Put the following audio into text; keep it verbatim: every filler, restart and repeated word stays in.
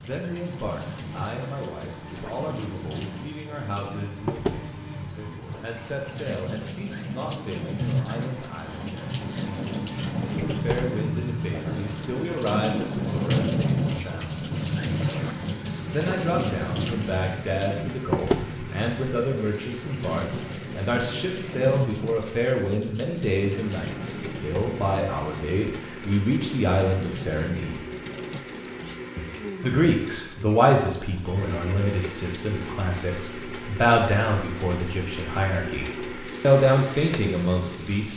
Jenny and Bart, I and my wife, with all our movables, leaving our houses, had set sail and ceased not sailing from island to island, keeping the fair wind in the face until we arrived at the shore and safe and sound. Then I dropped down from Baghdad to the Gulf, and with other merchants embarked, and our ship sailed before a fair wind many days and nights, till, by Allah's aid, we reached the island of Serendip. The Greeks, the wisest people in our limited system of classics, bowed down before the Egyptian hierarchy, fell down fainting amongst the beasts